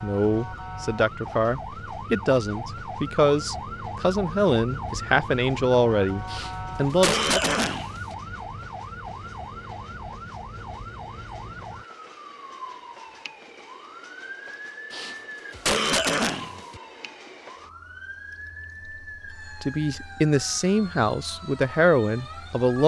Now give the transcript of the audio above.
No, said Dr. Carr. It doesn't, because Cousin Helen is half an angel already, and loves... to be in the same house with the heroine of a